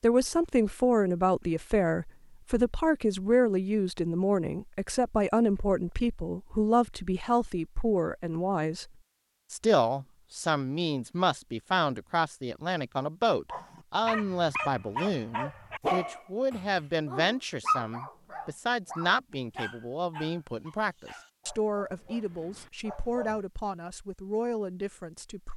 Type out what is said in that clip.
There was something foreign about the affair, for the park is rarely used in the morning, except by unimportant people who love to be healthy, poor, and wise. Still, some means must be found to cross the Atlantic on a boat, unless by balloon, which would have been venturesome, besides not being capable of being put in practice. Store of eatables she poured out upon us with royal indifference to